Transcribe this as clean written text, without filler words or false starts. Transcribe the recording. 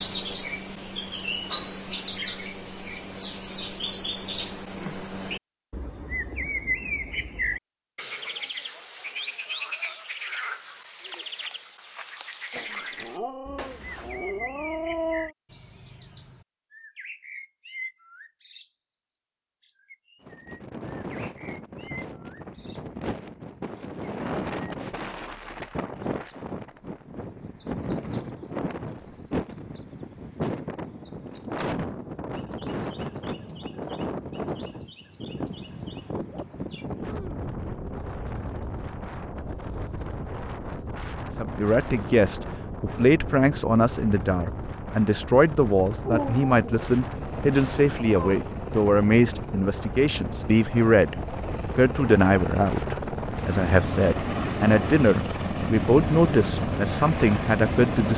Some erratic guest who played pranks on us in the dark and destroyed the walls that he might listen hidden safely away to our amazed investigations. Leave he read, Gertrude and I were out, as I have said, and at dinner we both noticed that something had occurred to